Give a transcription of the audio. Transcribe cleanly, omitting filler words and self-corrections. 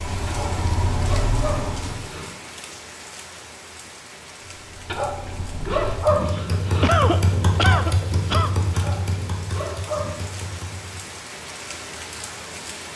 (no speech)